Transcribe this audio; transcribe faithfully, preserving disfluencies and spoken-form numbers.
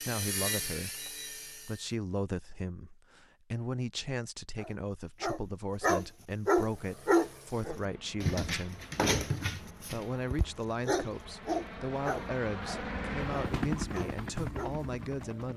Now he loveth her, but she loatheth him. And when he chanced to take an oath of triple divorcement, and broke it, forthright she left him. But when I reached the lion's copse, the wild Arabs came out against me, and took all my goods and money.